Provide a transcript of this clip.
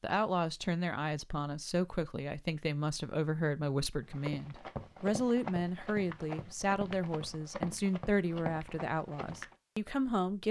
The outlaws turned their eyes upon us so quickly I think they must have overheard my whispered command. Resolute men hurriedly saddled their horses, and soon 30 were after the outlaws. "You come home,